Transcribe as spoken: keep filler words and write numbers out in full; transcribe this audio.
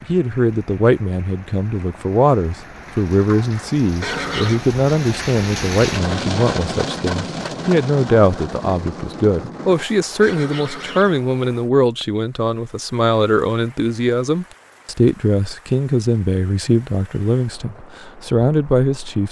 He had heard that the white man had come to look for waters, for rivers and seas, though he could not understand what the white man could want with such things. He had no doubt that the object was good. "Oh, she is certainly the most charming woman in the world," she went on with a smile at her own enthusiasm. State dress, King Cazembe received Doctor Livingstone. Surrounded by his chiefs